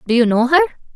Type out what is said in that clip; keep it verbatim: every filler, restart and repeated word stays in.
Do you know her?